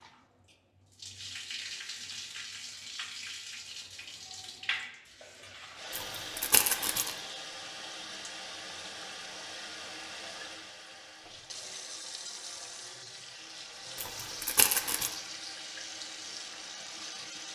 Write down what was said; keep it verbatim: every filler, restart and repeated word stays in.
(no speech)